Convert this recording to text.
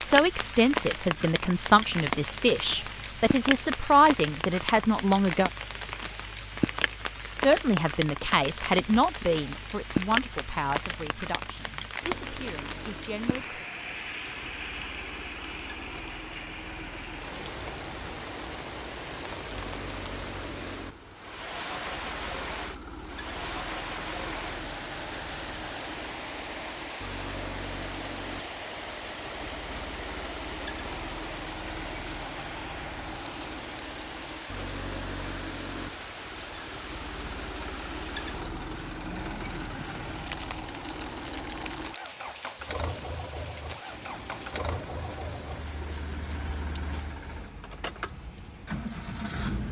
So extensive has been the consumption of this fish that it is surprising that it has not long ago certainly have been the case had it not been for its wonderful powers of reproduction. This appearance is generally